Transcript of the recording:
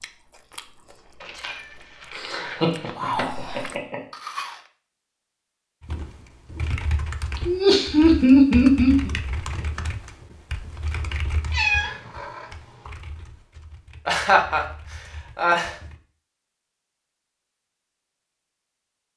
(no speech)